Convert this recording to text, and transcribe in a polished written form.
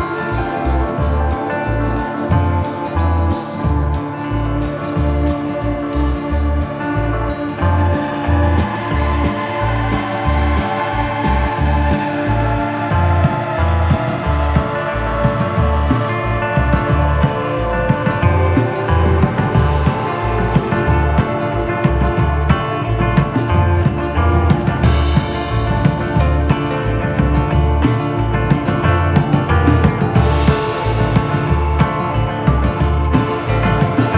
(no speech)